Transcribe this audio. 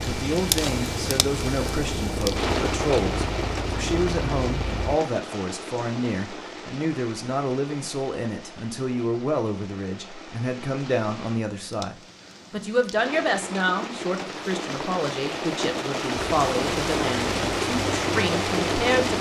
But the old dame said those were no Christian folk, but trolls, for she was at home in all that forest far and near, and knew there was not a living soul in it until you were well over the ridge and had come down on the other side. But you have done your best now, short of Christian apology, which it would be folly to demand, to shrink compared to